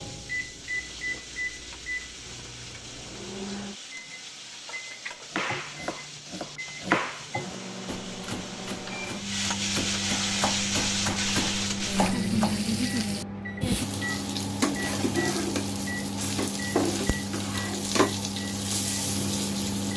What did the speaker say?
(no speech)